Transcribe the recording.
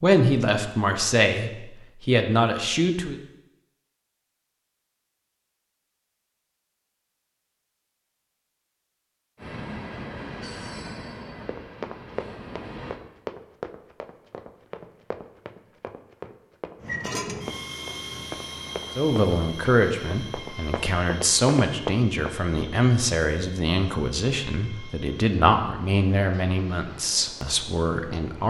When he left Marseille, he had not a shoe to so little encouragement, and encountered so much danger from the emissaries of the Inquisition that he did not remain there many months. Thus were in